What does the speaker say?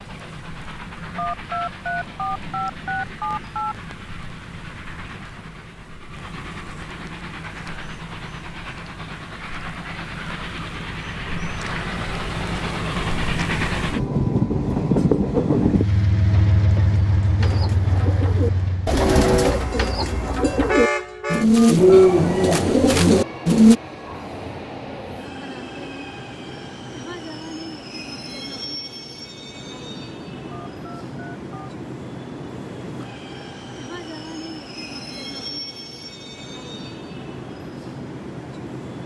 (no speech)